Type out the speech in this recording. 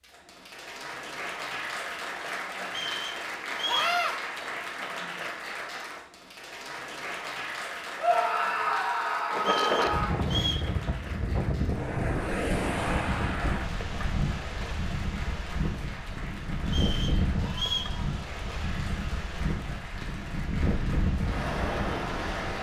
(no speech)